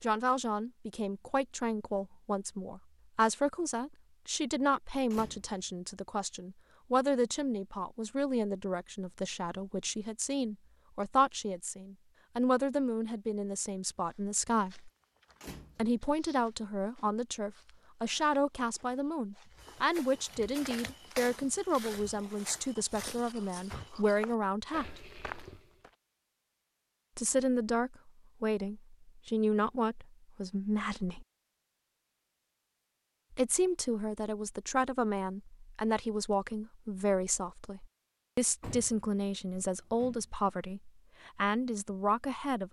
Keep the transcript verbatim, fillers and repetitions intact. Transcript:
Jean Valjean became quite tranquil once more. As for Cosette, she did not pay much attention to the question whether the chimney pot was really in the direction of the shadow which she had seen, or thought she had seen, and whether the moon had been in the same spot in the sky. And he pointed out to her on the turf a shadow cast by the moon, and which did indeed bear a considerable resemblance to the spectre of a man wearing a round hat. To sit in the dark, waiting, she knew not what, was maddening. It seemed to her that it was the tread of a man, and that he was walking very softly. This disinclination is as old as poverty, and is the rock ahead of